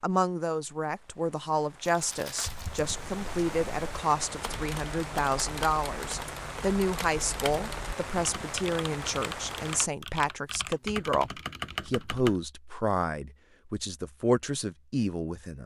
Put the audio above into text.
Among those wrecked were the Hall of Justice, just completed at a cost of $300,000, the new high school, the Presbyterian Church, and St. Patrick's Cathedral. He opposed pride, which is the fortress of evil within us.